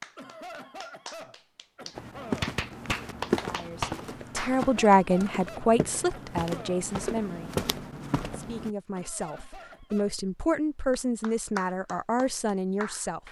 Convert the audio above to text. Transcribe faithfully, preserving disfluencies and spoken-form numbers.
A terrible dragon had quite slipped out of Jason's memory. Speaking of myself, the most important persons in this matter are our son and yourself.